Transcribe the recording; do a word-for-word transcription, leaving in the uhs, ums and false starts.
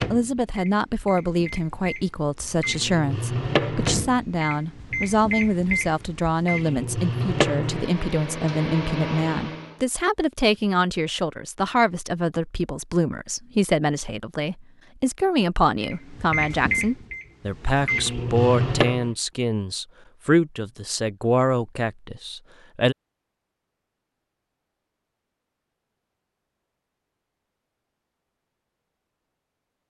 Elizabeth had not before believed him quite equal to such assurance, but she sat down, resolving within herself to draw no limits in future to the impudence of an impudent man. "This habit of taking onto your shoulders the harvest of other people's bloomers," he said meditatively, "is growing upon you, Comrade Jackson. Their packs bore tanned skins, fruit of the saguaro cactus. At